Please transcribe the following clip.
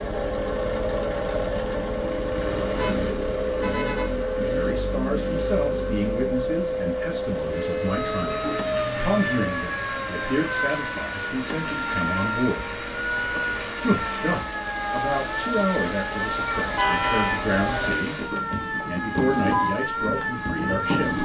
Fairy stars themselves being witnesses and testimonies of my triumph. Upon hearing this, he appeared satisfied and consented to come on board. Done. About 2 hours after this occurrence, we cleared the ground sea, and before night the ice broke and freed our ship.